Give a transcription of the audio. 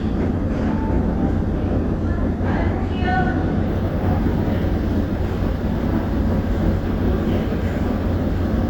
(no speech)